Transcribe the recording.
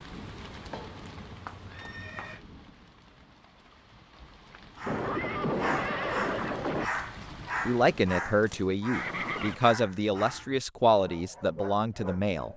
We likeneth her to a ewe, because of the illustrious qualities that belong to the male,